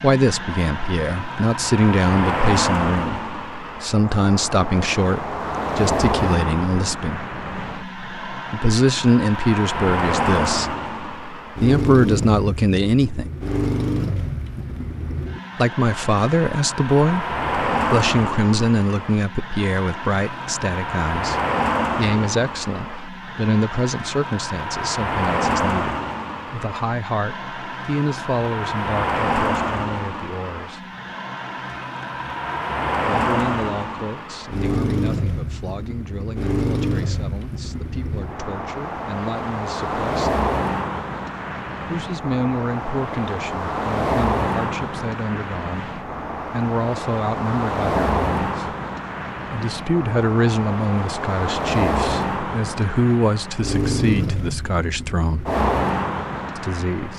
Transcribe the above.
"Why this," began Pierre, not sitting down but pacing the room, sometimes stopping short, gesticulating and lisping. "The position in Petersburg is this. The Emperor does not look into anything." "Like my father?" asked the boy, blushing crimson and looking up at Pierre with bright, ecstatic eyes. "The aim is excellent, but in the present circumstances something else is needed." With a high heart, he and his followers embarked on the first journey at the oars. Laboring the law courts, and the army nothing but flogging, drilling, and military settlements, the people are tortured, enlightenment is suppressed. Bruce's men were in poor condition on account of the hardships they had undergone, and were also outnumbered by their enemies. A dispute had arisen among the Scottish chiefs as to who was to succeed to the Scottish throne. Disease.